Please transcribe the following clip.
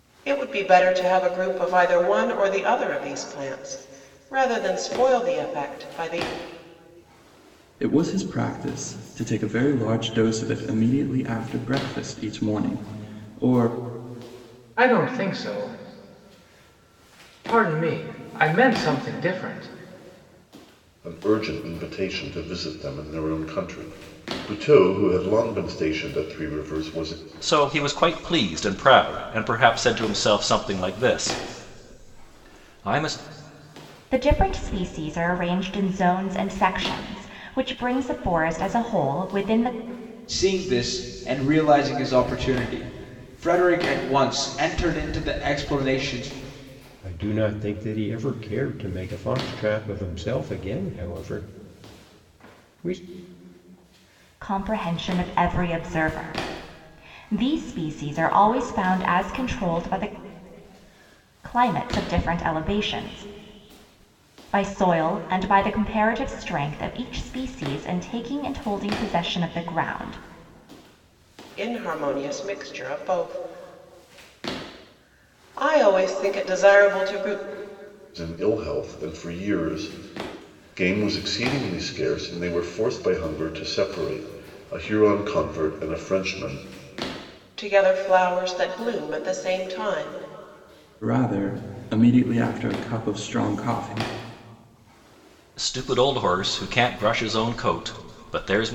It would be better to have a group of either one or the other of these plants, rather than spoil the effect by the... It was his practice to take a very large dose of it immediately after breakfast each morning, or... I don't think so. Pardon me, I meant something different. An urgent invitation to visit them in their own country. Buteau, who had long been stationed at Three Rivers, was... So he was quite pleased and proud, and perhaps said to himself something like this. The different species are arranged in zones and sections, which brings the forest as a whole within the... Seeing this, and realizing his opportunity, Frederick at once entered into the explanations. I do not think that he ever cared to make a fox trap of himself again, however. Comprehension of every observer. These species are always found as controlled by the climates of different elevations, by soil, and by the comparative strength of each species in taking and holding possession of the ground. Inharmonious mixture of both. I always think it desirable to group... In ill health, and for years, game was exceedingly scarce, and they were forced by hunger to separate, a Huron convert and a Frenchman. Together flowers that bloom at the same time. Rather, immediately after a cup of strong coffee. Stupid old horse who can't brush his own coat, but there's